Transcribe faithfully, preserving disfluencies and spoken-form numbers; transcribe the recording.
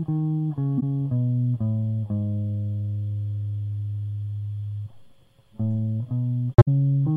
(no speech)